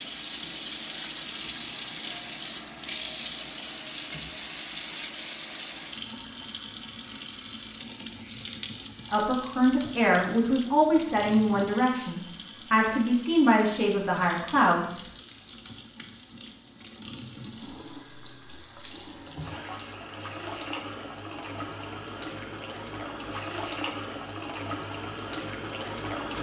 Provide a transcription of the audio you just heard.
Up a current of air which was always setting in one direction, as could be seen by the shape of the higher clouds.